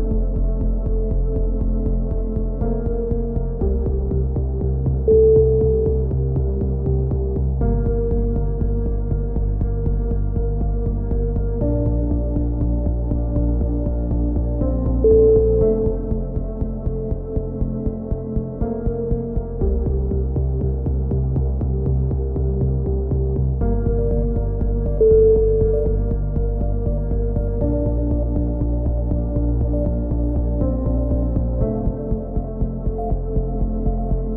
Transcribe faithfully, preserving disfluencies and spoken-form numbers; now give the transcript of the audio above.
(no speech)